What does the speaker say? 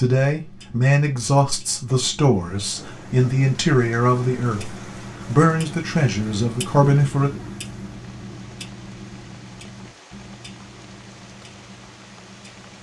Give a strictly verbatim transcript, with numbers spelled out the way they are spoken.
Today, man exhausts the stores in the interior of the earth, burns the treasures of the Carboniferous